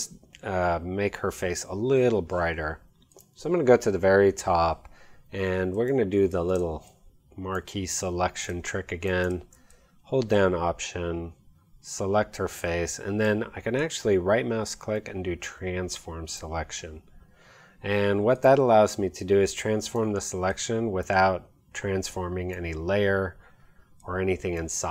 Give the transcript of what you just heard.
make her face a little brighter. So I'm going to go to the very top, and we're going to do the little marquee selection trick again. Hold down Option, select her face, and then I can actually right mouse click and do transform selection. And what that allows me to do is transform the selection without transforming any layer or anything inside.